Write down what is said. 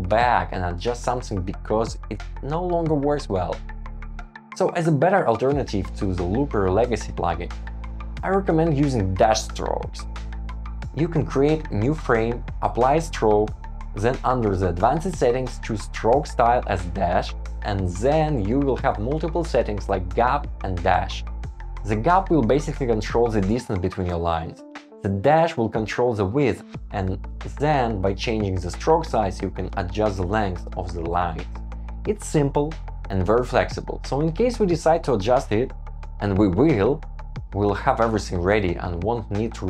back and adjust something because it no longer works well. So as a better alternative to the Looper Legacy plugin, I recommend using Dash Strokes. You can create a new frame, apply stroke, then under the advanced settings choose stroke style as dash, and then you will have multiple settings like gap and dash. The gap will basically control the distance between your lines. The dash will control the width, and then by changing the stroke size you can adjust the length of the lines. It's simple and very flexible, so in case we decide to adjust it, and we'll have everything ready and won't need to